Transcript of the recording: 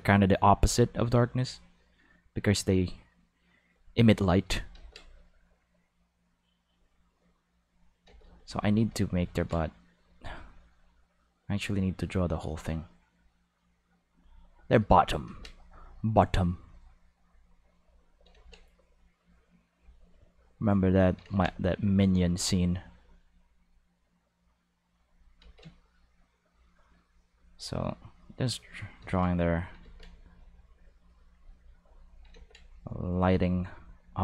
kind of the opposite of darkness because they emit light. So I need to make their butt. I actually need to draw the whole thing. Their bottom. Remember that minion scene. So just drawing their lighting